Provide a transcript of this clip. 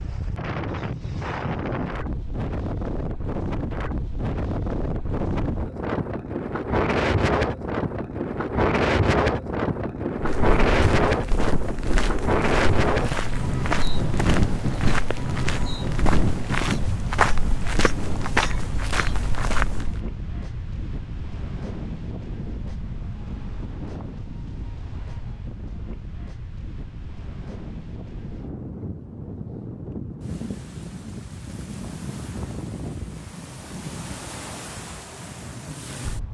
(no speech)